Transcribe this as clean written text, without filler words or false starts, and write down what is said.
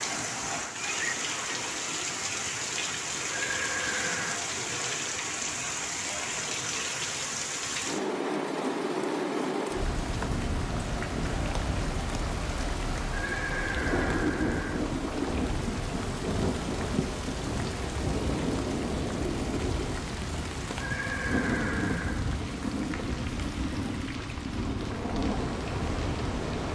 (no speech)